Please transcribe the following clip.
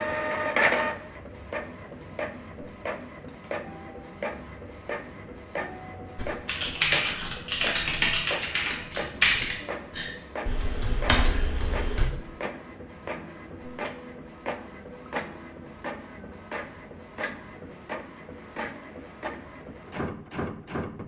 (no speech)